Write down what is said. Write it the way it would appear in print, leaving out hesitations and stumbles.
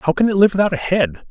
How can it live without a head?